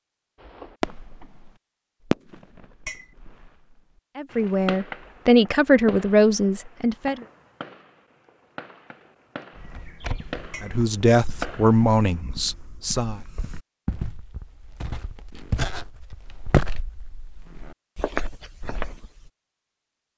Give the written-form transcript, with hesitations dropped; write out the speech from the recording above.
everywhere. Then he covered her with roses and fed her. At whose death were moanings, sighs.